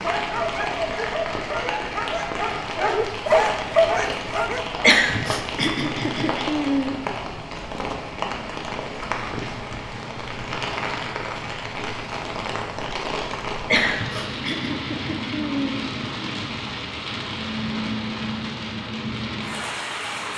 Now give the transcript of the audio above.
(no speech)